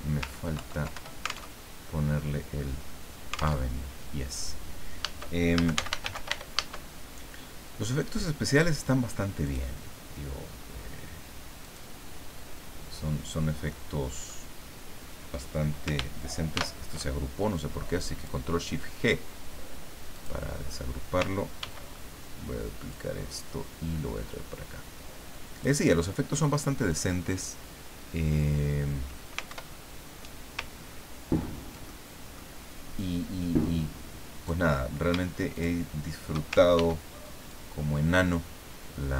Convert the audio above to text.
me falta ponerle el Avenue. Yes. Los efectos especiales están bastante bien. Son efectos bastante decentes. Esto se agrupó, no sé por qué, así que Control Shift G para desagruparlo. Voy a duplicar esto y lo voy a traer para acá. Les decía, los efectos son bastante decentes. Y pues nada, realmente he disfrutado como enano la